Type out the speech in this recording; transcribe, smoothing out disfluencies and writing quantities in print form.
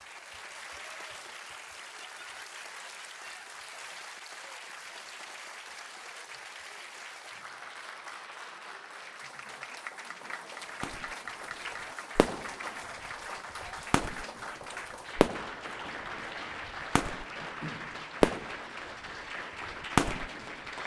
(no speech)